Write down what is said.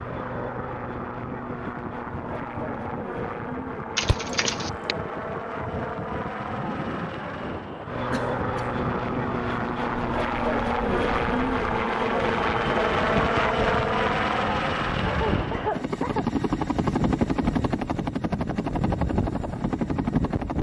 (no speech)